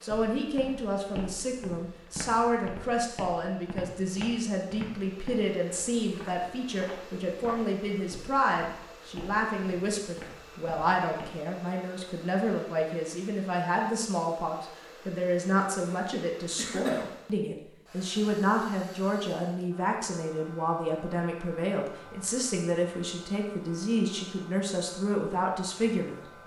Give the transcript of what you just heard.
So when he came to us from the sick room, soured and crestfallen because disease had deeply pitted and seamed that feature which had formerly been his pride, she laughingly whispered, "Well, I don't care. My nose could never look like his, even if I had the smallpox, for there is not so much of it to spoil it." And she would not have Georgia and me vaccinated while the epidemic prevailed, insisting that if we should take the disease, she could nurse us through it without disfigurement.